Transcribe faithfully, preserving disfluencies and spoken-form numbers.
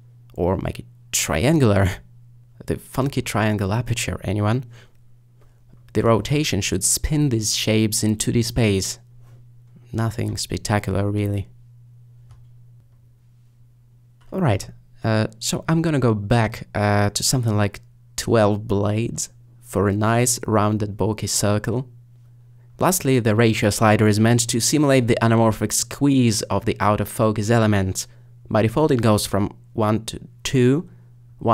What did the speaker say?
or make it triangular. The funky triangle aperture, anyone? The rotation should spin these shapes in two D space. Nothing spectacular, really. Alright, uh, so I'm gonna go back uh, to something like twelve blades for a nice rounded bulky circle. Lastly, the ratio slider is meant to simulate the anamorphic squeeze of the out of focus element. By default it goes from one to two,